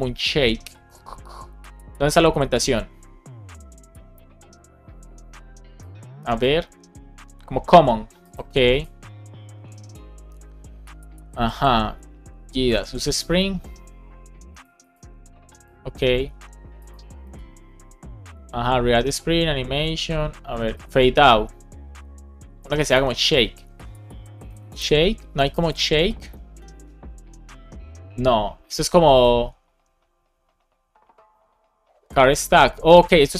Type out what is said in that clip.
Moonshake. ¿Dónde está la documentación? A ver. Como common. Ok. Ajá. Gidas. Use Spring. Ok. Ajá. React Spring. Animation. A ver. Fade out. Una que sea como shake. Shake. No hay como shake. No. Esto es como... Car stack. Ok. Esto